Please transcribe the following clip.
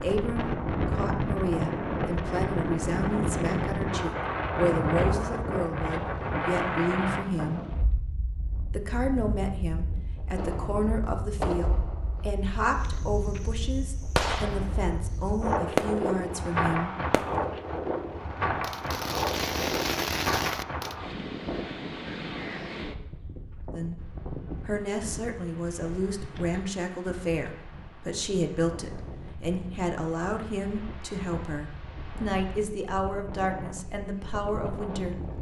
Abram caught Maria and planted a resounding smack on her cheek, where the roses of girlhood yet bloomed for him. The cardinal met him at the corner of the field and hopped over bushes and the fence only a few yards from him. Her nest certainly was a loose, ramshackle affair, but she had built it and had allowed him to help her. Night is the hour of darkness and the power of winter.